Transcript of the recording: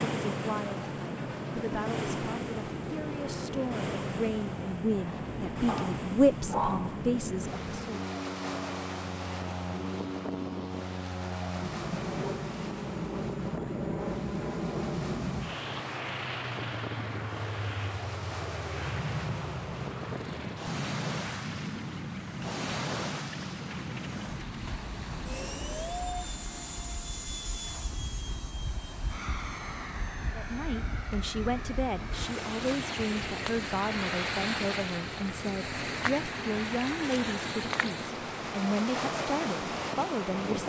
It wild night, for the battle was fought with a furious storm of rain and wind that beat like whips upon the faces of the soldiers. But at night, when she went to bed, she always dreamed that her godmother bent over her and said, "Dress your young ladies for the feast, and when they have started, follow them yourself."